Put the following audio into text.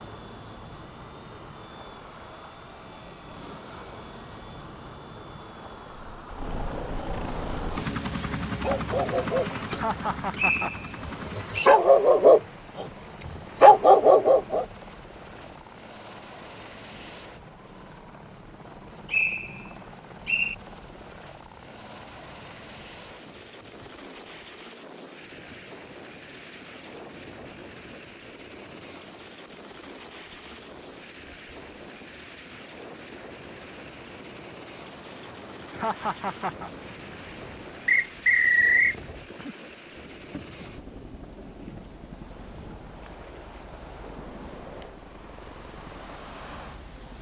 (no speech)